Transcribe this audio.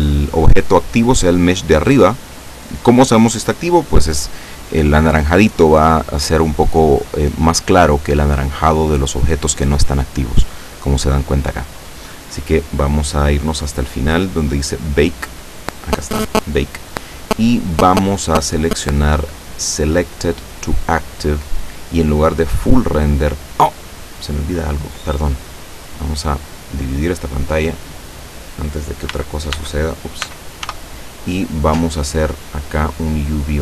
el objeto activo sea el mesh de arriba. ¿Cómo sabemos si está activo? Pues es el anaranjadito, va a ser un poco más claro que el anaranjado de los objetos que no están activos, como se dan cuenta acá. Así que vamos a irnos hasta el final donde dice Bake. Acá está, Bake. Y vamos a seleccionar Selected to Active. Y en lugar de Full Render... ¡Oh! Se me olvida algo, perdón. Vamos a dividir esta pantalla antes de que otra cosa suceda. Ups. Y vamos a hacer acá un UV